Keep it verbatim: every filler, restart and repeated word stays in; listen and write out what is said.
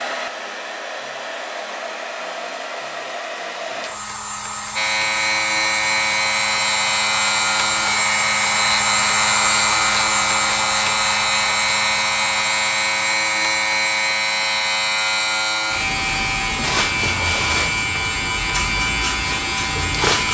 (no speech)